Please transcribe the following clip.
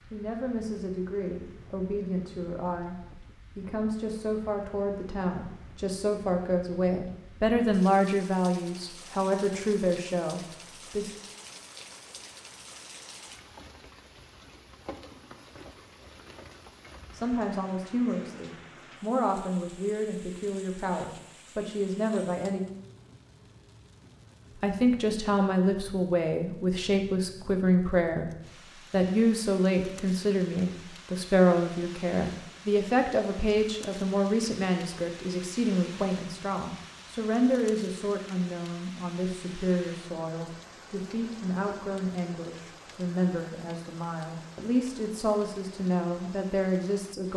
He never misses a degree, obedient to her eye. He comes just so far toward the town, just so far goes away. Better than larger values, however true their show. Sometimes almost humorously, more often with weird and peculiar power, but she is never by any. I think just how my lips will weigh, with shapeless, quivering prayer, that you so late consider me, the sparrow of your care. The effect of a page of the more recent manuscript is exceedingly quaint and strong. Surrender is a sort unknown on this superior soil, defeat and outgrown anguish, remembered as the mile. At least it solaces to know that there exists a